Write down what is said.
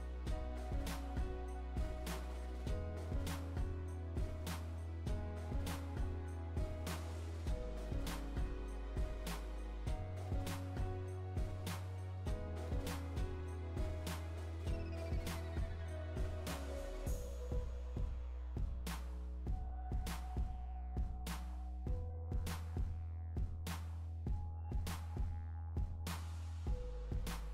(no speech)